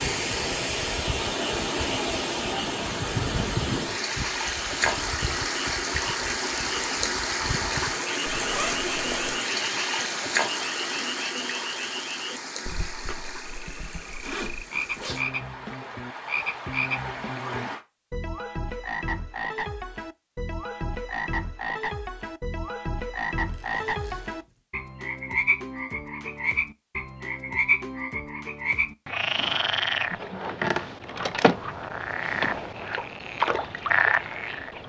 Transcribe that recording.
(no speech)